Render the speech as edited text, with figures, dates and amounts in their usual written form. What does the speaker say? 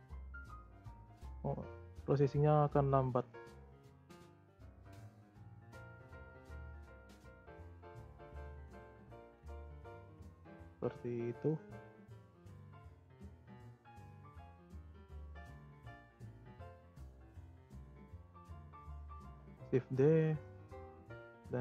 prosesinya akan lambat. Seperti itu. Shift D